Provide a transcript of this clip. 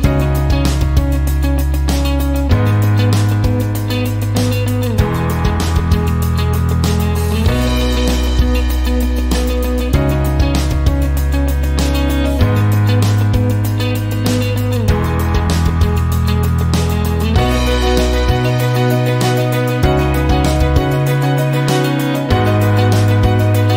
(no speech)